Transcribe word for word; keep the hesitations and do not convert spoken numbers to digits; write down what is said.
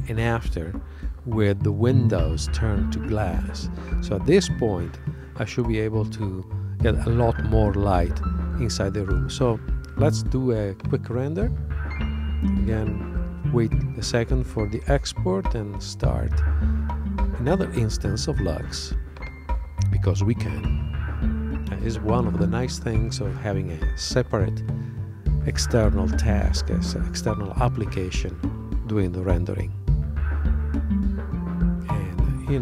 and after where the windows turn to glass. So at this point I should be able to get a lot more light inside the room. So let's do a quick render. Again, wait a second for the export and start another instance of Lux, because we can. That is one of the nice things of having a separate external task, as an external application doing the rendering.